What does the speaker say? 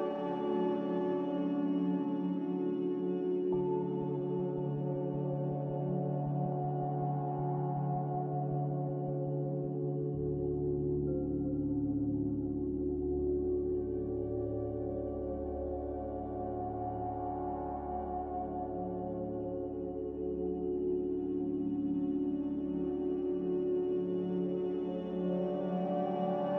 (no speech)